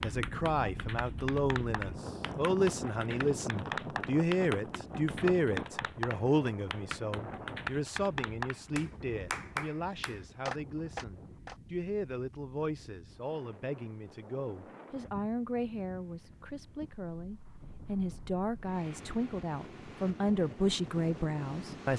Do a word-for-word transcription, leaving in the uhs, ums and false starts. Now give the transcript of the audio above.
There's a cry from out the loneliness. Oh listen honey, listen. Do you hear it? Do you fear it? You're a holding of me so. You're a sobbing in your sleep, dear, and your lashes, how they glisten. Do you hear the little voices, all are begging me to go? His iron gray hair was crisply curling, and his dark eyes twinkled out from under bushy gray brows. I